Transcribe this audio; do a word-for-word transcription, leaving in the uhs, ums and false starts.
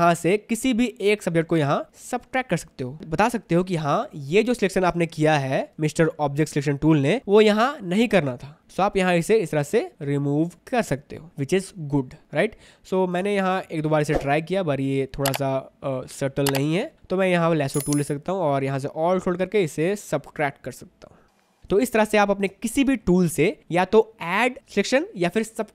यहाँ से किसी भी एक सब्जेक्ट को यहाँ सब्ट्रैक्ट कर सकते हो, बता सकते हो कि हाँ ये जो सिलेक्शन आपने किया है मिस्टर ऑब्जेक्ट सिलेक्शन टूल ने वो यहाँ नहीं करना था। सो आप यहाँ इसे इस तरह से रिमूव कर सकते हो, विच इज गुड, राइट। सो मैंने यहाँ एक दो बार इसे ट्राई किया, पर ये थोड़ा सा सटल uh, नहीं है, तो मैं यहाँ लैसो टूल ले सकता हूँ और यहाँ से ऑल्ट होल्ड करके इसे सब्ट्रैक्ट कर सकता हूँ। तो इस तरह से आप अपने किसी भी टूल से या तो ऐड सिलेक्शन या फिर सब